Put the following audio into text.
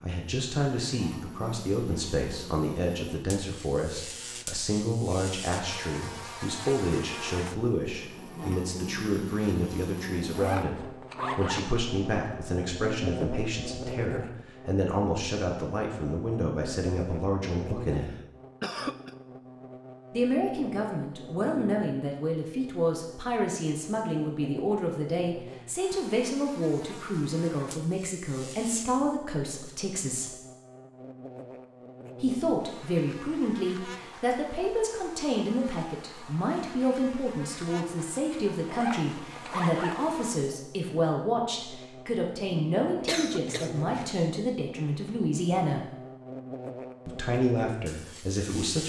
I had just time to see, across the open space on the edge of the denser forest, a single large ash tree whose foliage showed bluish amidst the truer green of the other trees around it. When she pushed me back with an expression of impatience and terror, and then almost shut out the light from the window by setting up a large old book in it. The American government, well knowing that where Lafitte was, piracy and smuggling would be the order of the day, sent a vessel of war to cruise in the Gulf of Mexico and scour the coast of Texas. He thought, very prudently, that the papers contained in the packet might be of importance towards the safety of the country, and that the officers, if well watched, could obtain no intelligence that might turn to the detriment of Louisiana. Tiny laughter, as if it was such